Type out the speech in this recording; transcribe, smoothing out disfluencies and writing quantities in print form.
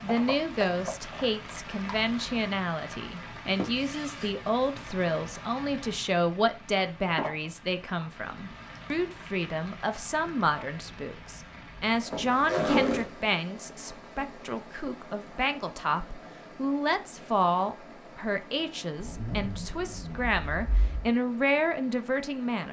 The new Ghost hates conventionality and uses the old thrills only to show what dead batteries they come from. Crude freedom of some modern spooks, as John Kendrick Bangs' spectral kook of Bangletop, who lets fall her H's and twists grammar in a rare and diverting manner.